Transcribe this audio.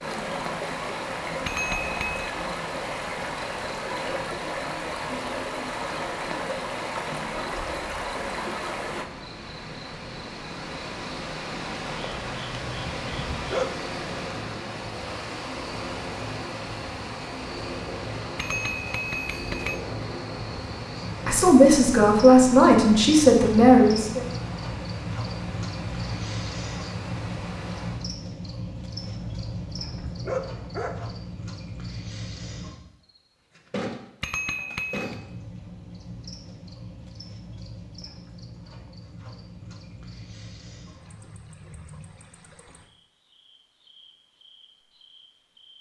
I saw Mrs. Garth last night and she said that Mary was there.